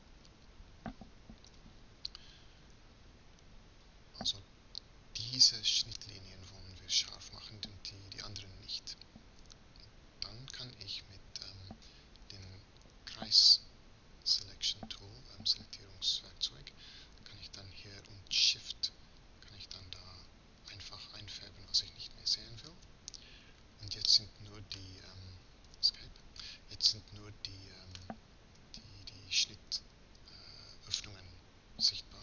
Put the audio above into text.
Also diese Schnittlinien wollen wir scharf machen und die anderen nicht. Dann kann ich mit dem Kreis Selection Tool, Selektierungswerkzeug, kann ich dann hier und Shift kann ich dann da einfach einfärben, was ich nicht mehr sehen will. Und jetzt sind nur die die Schnittöffnungen sichtbar.